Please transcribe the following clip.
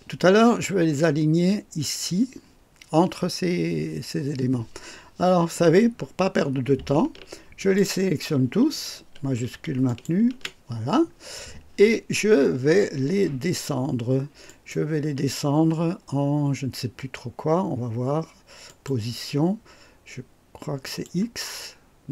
Tout à l'heure, je vais les aligner ici, entre ces éléments. Alors, vous savez, pour ne pas perdre de temps, je les sélectionne tous, majuscule maintenu, voilà, et je vais les descendre. Je vais les descendre en, je ne sais plus trop quoi, on va voir, position, je crois que c'est X,